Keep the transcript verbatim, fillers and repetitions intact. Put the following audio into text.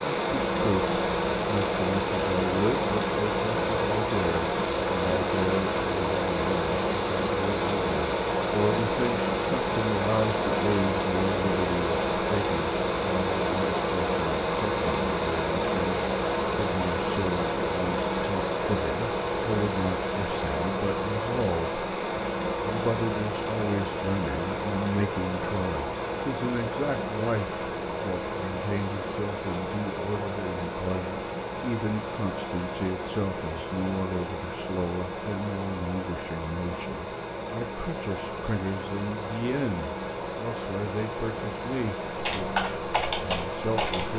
Everybody is always learning and making trial. It's an exact life that maintains itself in due order and order. Even constancy itself is no other than slower and more languishing motion. I purchase printers in Vienna. Elsewhere they purchase me.